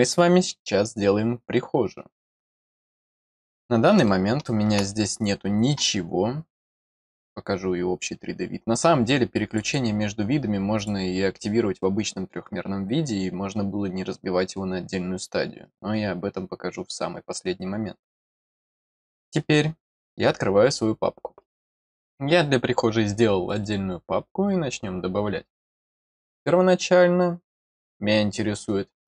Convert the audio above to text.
Мы с вами сейчас сделаем прихожую. На данный момент у меня здесь нету ничего. Покажу и общий 3D вид. На самом деле переключение между видами можно и активировать в обычном трехмерном виде, и можно было не разбивать его на отдельную стадию. Но я об этом покажу в самый последний момент. Теперь я открываю свою папку. Я для прихожей сделал отдельную папку и начнем добавлять. Первоначально меня интересует